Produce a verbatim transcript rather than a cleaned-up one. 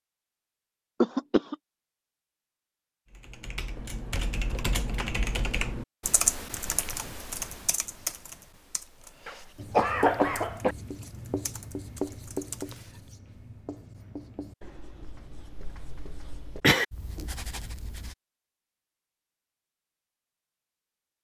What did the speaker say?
(no speech)